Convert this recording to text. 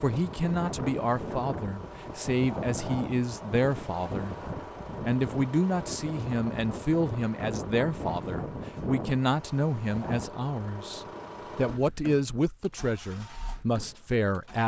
For he cannot be our Father, save as he is their Father; and if we do not see him and feel him as their Father, we cannot know him as ours. That what is with the treasure must fare as